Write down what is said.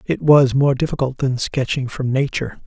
It was more difficult than sketching from nature.